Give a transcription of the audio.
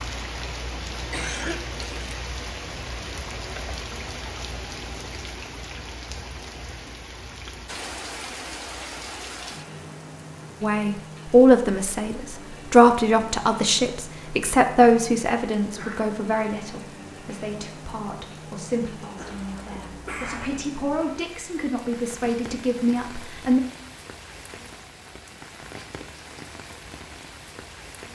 Way, all of them are sailors, drafted off to other ships, except those whose evidence would go for very little, as they took part or sympathised in the affair. What a pity poor old Dixon could not be persuaded to give me up, and